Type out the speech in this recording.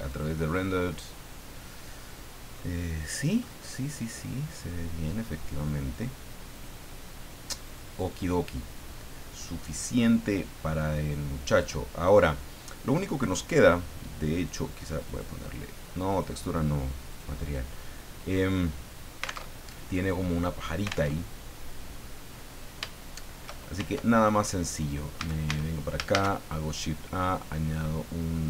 a través de rendered. Sí, se ve bien efectivamente. Okidoki, suficiente para el muchacho. Ahora, lo único que nos queda, de hecho, quizá voy a ponerle, no, textura no, material. Tiene como una pajarita ahí. Así que nada más sencillo. Me vengo para acá, hago Shift A, añado un